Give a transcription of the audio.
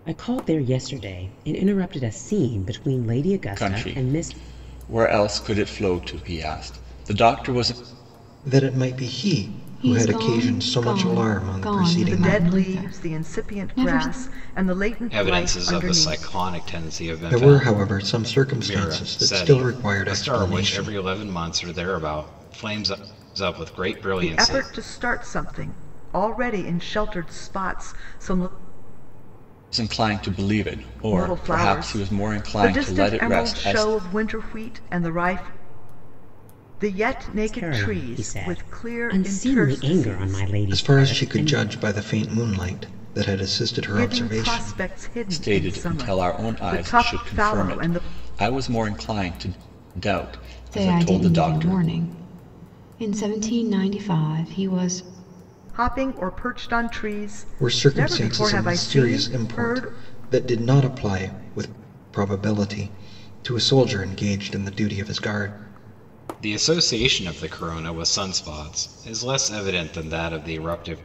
I called there yesterday and interrupted a scene between Lady Augusta and Miss... Where else could it flow to, he asked. The doctor was... That it might be he who had occasioned so much alarm on the preceding night. The dead leaves, the incipient grass, and the latent evidences of the cyclonic tendency of There were, however, some circumstances that still required explanation. A star which every 11 months or thereabout flames up with great brilliancy. The effort to start something, already in sheltered spots, some... was inclined to believe it, or perhaps he was more inclined to let it rest as... The show of winter wheat and the rife... The yet naked trees with clear interstices. Anger on my lady's as far as she could judge by the faint moonlight that had assisted her observation, stated until our own eyes should confirm it. I was more inclined to doubt, as I told the doctor. In 1795, he was hopping or perched on trees. Were circumstances of mysterious import that did not apply with probability to a soldier engaged in the duty of his guard. The association of the corona with sunspots is less evident than that of the eruptive